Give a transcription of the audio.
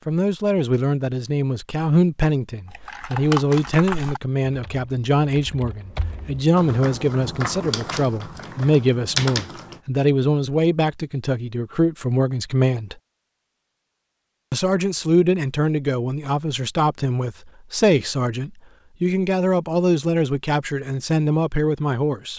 From those letters, we learned that his name was Calhoun Pennington, and he was a lieutenant in the command of Captain John H. Morgan, a gentleman who has given us considerable trouble and may give us more, and that he was on his way back to Kentucky to recruit for Morgan's command. The sergeant saluted and turned to go when the officer stopped him with, "Say, Sergeant, you can gather up all those letters we captured and send them up here with my horse."